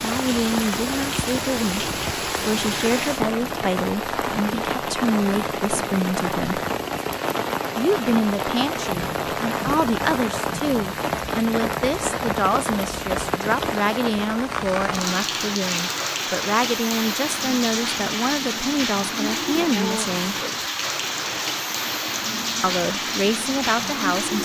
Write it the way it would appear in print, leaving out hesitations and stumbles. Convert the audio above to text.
Magdalene did not sleep a wink, for she shared her brother's title, and he kept turning awake, whispering to her, "You've been in the pantry, and all the others too." And with this, the doll's mistress dropped Raggedy Ann on the floor and left the room. But Raggedy Ann just then noticed that one of the penny dolls had a hand missing. Followed, racing about the house